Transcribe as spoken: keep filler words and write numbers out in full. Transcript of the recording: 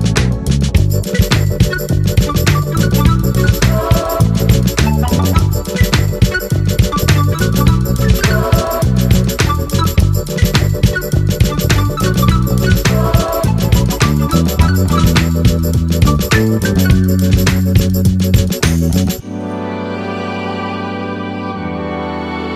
(no speech)